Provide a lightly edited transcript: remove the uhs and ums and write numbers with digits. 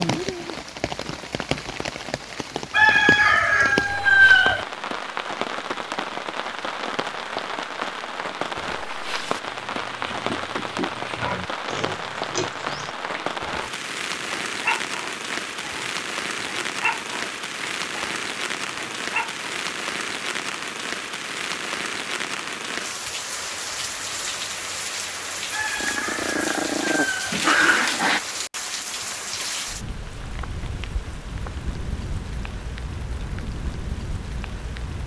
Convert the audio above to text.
(no speech)